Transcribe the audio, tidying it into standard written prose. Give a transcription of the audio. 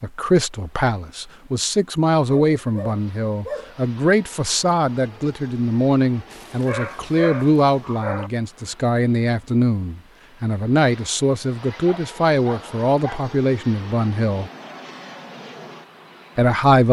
The Crystal Palace was 6 miles away from Bun Hill, a great facade that glittered in the morning and was a clear blue outline against the sky in the afternoon, and of a night a source of gratuitous fireworks for all the population of Bun Hill. At a high